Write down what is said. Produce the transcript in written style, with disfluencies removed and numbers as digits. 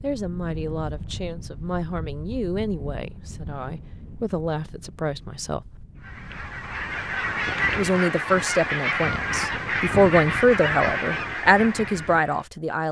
"There's a mighty lot of chance of my harming you anyway," said I, with a laugh that surprised myself. It was only the first step in their plans. Before going further, however, Adam took his bride off to the island